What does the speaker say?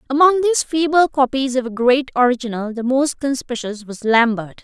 Among these feeble copies of a great original, the most conspicuous was Lambert.